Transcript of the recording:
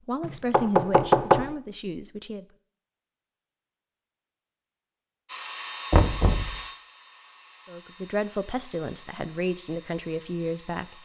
While expressing his wish, the charm of the shoes, which he had spoke of the dreadful pestilence that had raged in the country a few years back.